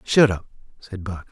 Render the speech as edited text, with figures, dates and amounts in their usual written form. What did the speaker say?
"Shut up," said Buck.